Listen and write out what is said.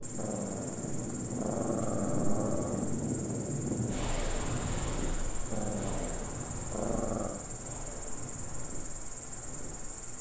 (no speech)